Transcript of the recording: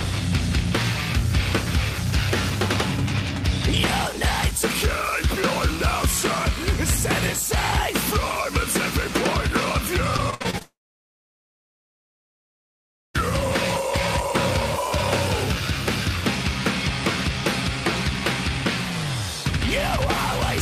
(no speech)